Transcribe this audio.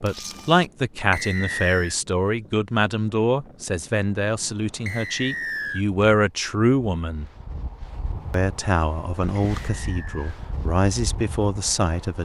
But, like the cat in the fairy story, good Madame Dor, says Vendale, saluting her cheek, you were a true woman. The tower of an old cathedral rises before the sight of a